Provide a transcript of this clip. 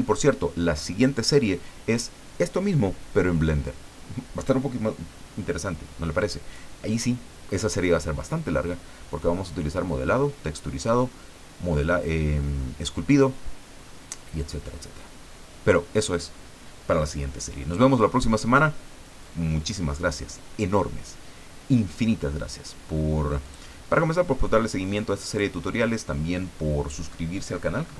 Por cierto, la siguiente serie es esto mismo, pero en Blender. Va a estar un poquito más interesante, ¿no le parece? Ahí sí, esa serie va a ser bastante larga, porque vamos a utilizar modelado, texturizado, esculpido, y etcétera, etcétera. Pero eso es para la siguiente serie. Nos vemos la próxima semana. Muchísimas gracias, enormes, infinitas gracias para comenzar, por darle seguimiento a esta serie de tutoriales, también por suscribirse al canal,